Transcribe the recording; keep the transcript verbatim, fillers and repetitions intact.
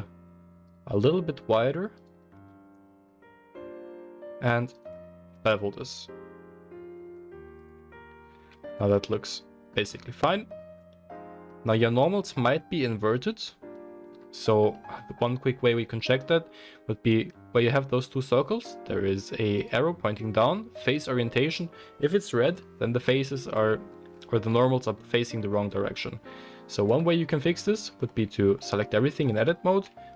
a little bit wider and bevel this. Now that looks basically fine. Now your normals might be inverted. So one quick way we can check that would be where you have those two circles, there is a arrow pointing down, face orientation. If it's red, then the faces are, or the normals are facing the wrong direction. So one way you can fix this would be to select everything in edit mode,